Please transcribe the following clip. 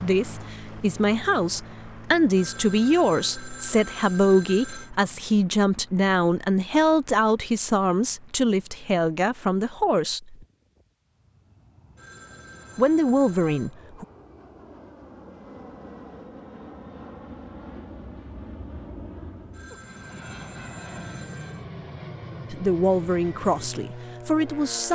"This is my house, and this to be yours," said Havogi as he jumped down and held out his arms to lift Helga from the horse. When the wolverine crossly, for it was